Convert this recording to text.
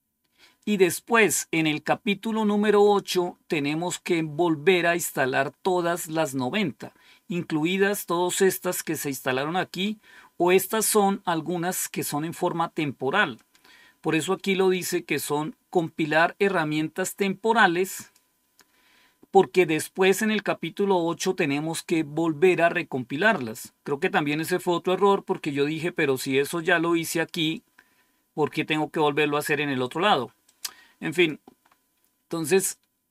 Y después, en el capítulo número 8, tenemos que volver a instalar todas las 90, incluidas todas estas que se instalaron aquí, o estas son algunas que son en forma temporal. Por eso aquí lo dice que son compilar herramientas temporales, porque después en el capítulo 8 tenemos que volver a recompilarlas. Creo que también ese fue otro error, porque yo dije, pero si eso ya lo hice aquí, ¿por qué tengo que volverlo a hacer en el otro lado? En fin, entonces